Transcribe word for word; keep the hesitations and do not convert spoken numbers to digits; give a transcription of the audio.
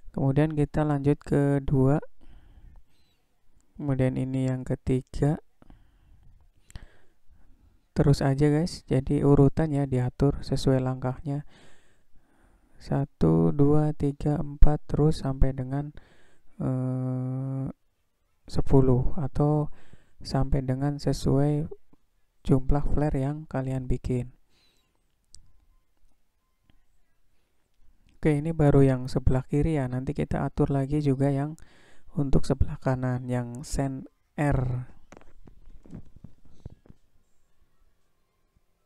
Kemudian kita lanjut ke dua. Kemudian ini yang ketiga. Terus aja guys, jadi urutannya diatur sesuai langkahnya. satu, dua, tiga, empat, terus sampai dengan eh, sepuluh. Atau sampai dengan sesuai jumlah flare yang kalian bikin. Oke, ini baru yang sebelah kiri ya. Nanti kita atur lagi juga yang untuk sebelah kanan, yang send R.